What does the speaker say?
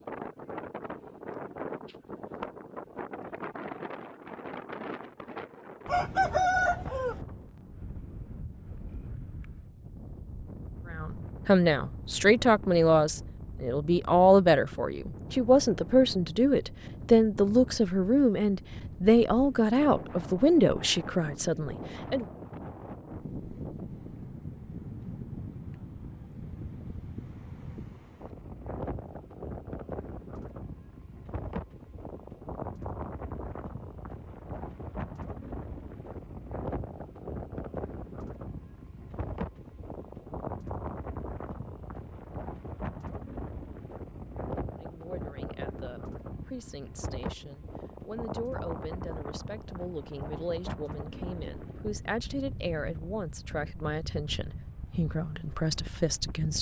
Come now, straight talk, Moneylaws, and it'll be all the better for you." "She wasn't the person to do it. Then the looks of her room, and they all got out of the window," she cried suddenly. "And loitering at the precinct station when the door opened and a respectable-looking middle-aged woman came in, whose agitated air at once attracted my attention. He groaned and pressed a fist against